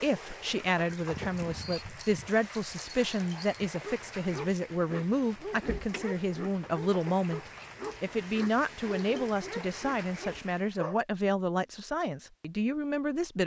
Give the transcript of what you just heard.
If," she added with a tremulous lip, "this dreadful suspicion that is affixed to his visit were removed, I could consider his wound of little moment. If it be not to enable us to decide in such matters, of what avail the lights of science? Do you remember this bit